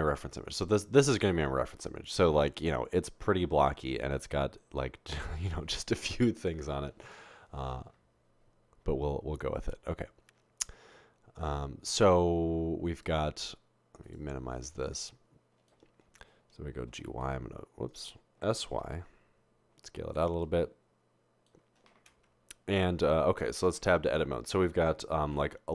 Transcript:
a reference image. So this is going to be a reference image. So like, you know, it's pretty blocky and it's got like, you know, just a few things on it. But we'll go with it. Okay. So we've got, let me minimize this. So we go GY, I'm going to, whoops, SY, scale it out a little bit. And, okay, so let's tab to edit mode. So we've got like